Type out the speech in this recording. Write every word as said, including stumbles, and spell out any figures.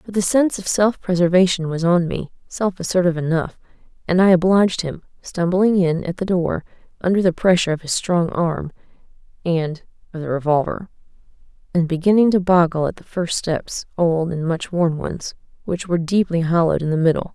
But the sense of self-preservation was on me, self-assertive enough, and I obliged him, stumbling in at the door under the pressure of his strong arm and of the revolver, and beginning to boggle at the first steps, old and much worn ones, which were deeply hollowed in the middle.